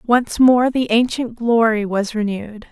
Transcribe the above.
Once more the ancient glory was renewed.